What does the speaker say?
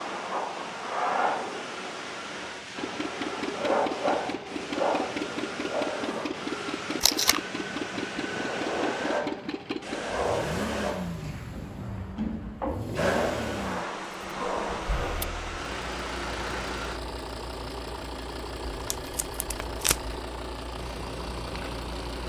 (no speech)